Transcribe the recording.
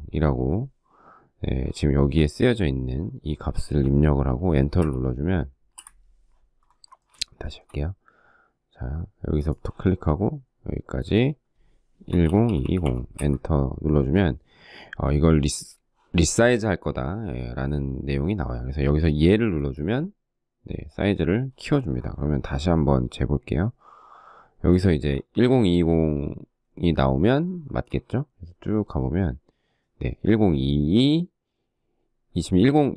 이라고 지금 여기에 쓰여져 있는 이 값을 입력을 하고 엔터를 눌러주면, 다시 할게요. 자, 여기서부터 클릭하고 여기까지 10220 엔터 눌러주면 이걸 리사이즈 할 거다 라는 내용이 나와요. 그래서 여기서 얘를 눌러주면 사이즈를 키워줍니다. 그러면 다시 한번 재볼게요. 여기서 이제 10220이 나오면 맞겠죠? 그래서 쭉 가보면 1022 지금